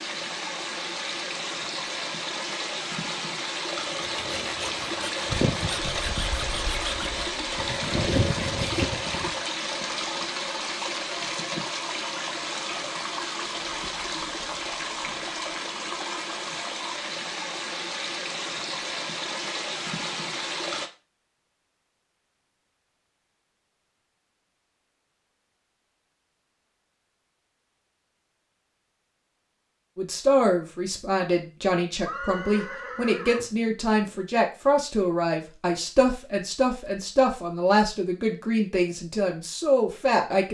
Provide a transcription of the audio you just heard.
"Would starve," responded Johnny Chuck promptly. "When it gets near time for Jack Frost to arrive, I stuff and stuff and stuff on the last of the good green things until I'm so fat I can